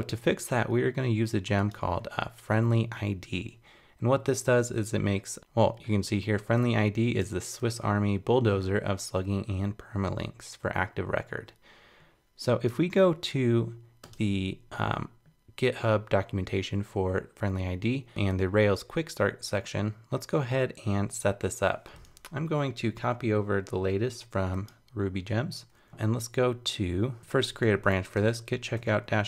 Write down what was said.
To fix that, we are going to use a gem called Friendly ID. And what this does is it makes, well, you can see here, Friendly ID is the Swiss Army bulldozer of slugging and permalinks for active record. So if we go to the GitHub documentation for Friendly ID and the Rails Quick Start section, let's go ahead and set this up. I'm going to copy over the latest from Ruby Gems, and let's go to, first create a branch for this, git checkout